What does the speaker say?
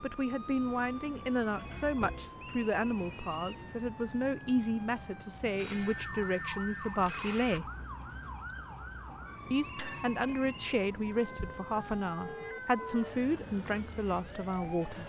but we had been winding in and out so much through the animal paths that it was no easy matter to say in which direction the Sabaki lay. And under its shade we rested for half an hour, had some food and drank the last of our water.